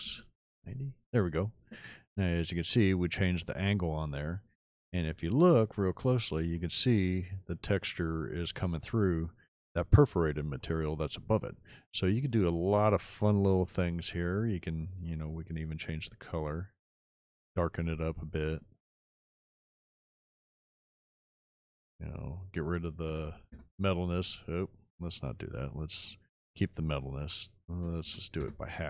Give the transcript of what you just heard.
90. There we go. Now, as you can see, we changed the angle on there. And if you look real closely, you can see the texture is coming through that perforated material that's above it. So you can do a lot of fun little things here. You can, you know, we can even change the color, darken it up a bit. You know, get rid of the metalness. Oh, let's not do that. Let's keep the metalness. Let's just do it by half.